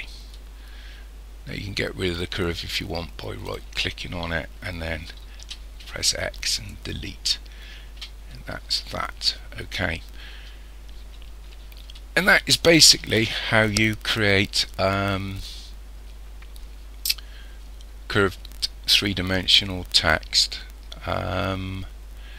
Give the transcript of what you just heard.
Now you can get rid of the curve if you want by right clicking on it and then press X and delete, and that's that. Okay, and that is basically how you create curved three-dimensional text.